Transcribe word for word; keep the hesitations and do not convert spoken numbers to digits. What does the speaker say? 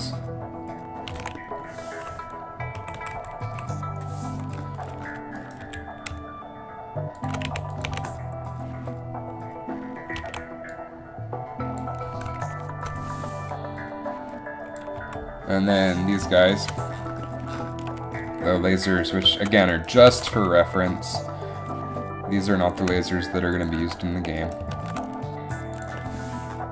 And then these guys, the lasers, which again are just for reference. These are not the lasers that are going to be used in the game.